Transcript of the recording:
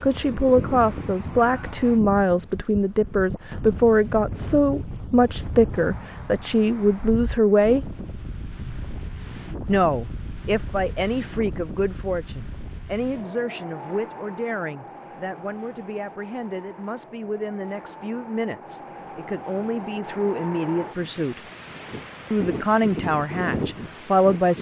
Could she pull across those black 2 miles between the dippers before it got so much thicker that she would lose her way? No. If by any freak of good fortune, any exertion of wit or daring, that one were to be apprehended, it must be within the next few minutes. It could only be through immediate pursuit. Through the conning tower hatch, followed by